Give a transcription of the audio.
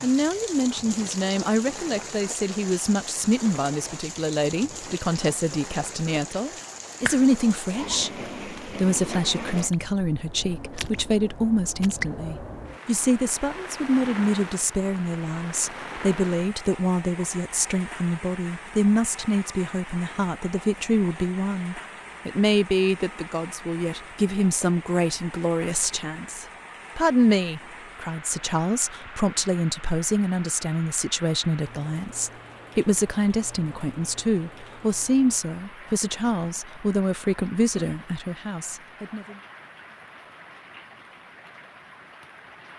And now you mention his name, I recollect they said he was much smitten by this particular lady, the Contessa di Castagneto. Is there anything fresh? There was a flash of crimson colour in her cheek, which faded almost instantly. You see, the Spartans would not admit of despair in their lives. They believed that while there was yet strength in the body, there must needs be hope in the heart that the victory would be won. It may be that the gods will yet give him some great and glorious chance. "Pardon me," cried Sir Charles, promptly interposing and understanding the situation at a glance. It was a clandestine acquaintance too, or seemed so, for Sir Charles, although a frequent visitor at her house, had never...